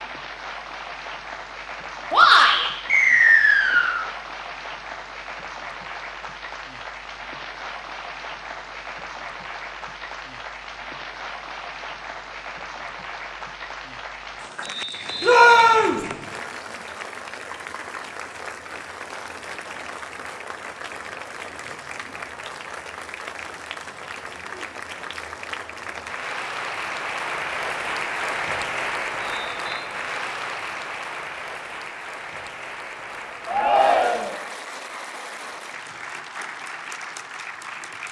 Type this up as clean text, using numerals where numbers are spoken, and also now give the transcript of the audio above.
Why?